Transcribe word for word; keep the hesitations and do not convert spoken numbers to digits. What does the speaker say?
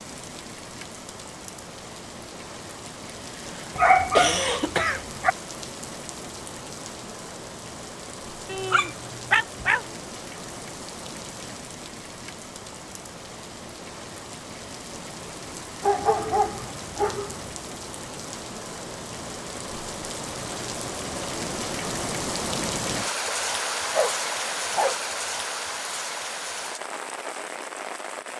(no speech)